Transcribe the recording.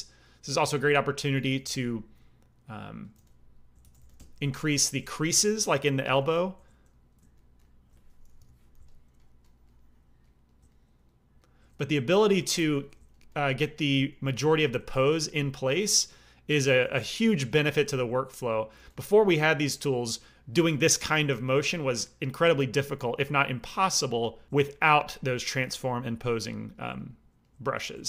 This is also a great opportunity to increase the creases, like in the elbow. But the ability to get the majority of the pose in place is a huge benefit to the workflow. Before we had these tools, doing this kind of motion was incredibly difficult, if not impossible, without those transform and posing brushes.